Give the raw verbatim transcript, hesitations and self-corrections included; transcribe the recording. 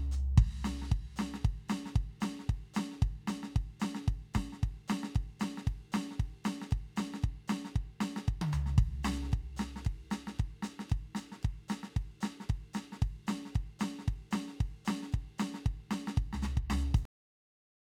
(no speech)